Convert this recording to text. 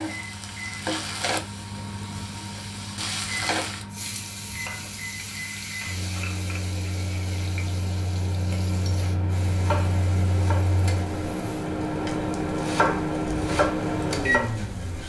(no speech)